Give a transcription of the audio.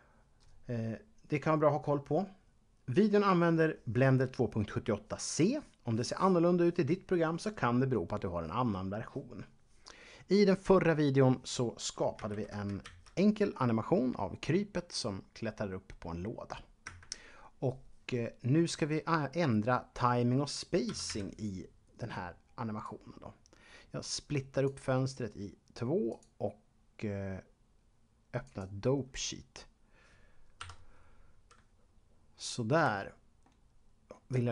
Det kan vara bra att ha koll på. Videon använder Blender 2.78C. Om det ser annorlunda ut i ditt program så kan det bero på att du har en annan version. I den förra videon så skapade vi en enkel animation av krypet som klättrar upp på en låda. Och nu ska vi ändra timing och spacing i den här animationen då. Jag splittar upp fönstret i 2 och öppnar Dope Sheet. Så där.